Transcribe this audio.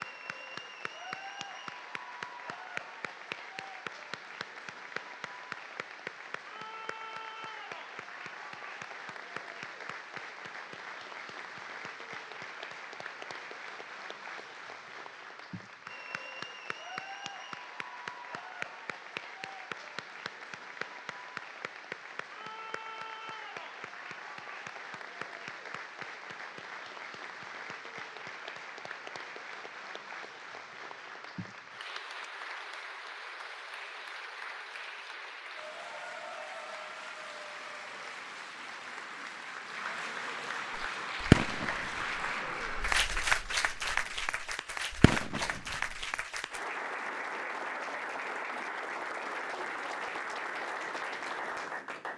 (no speech)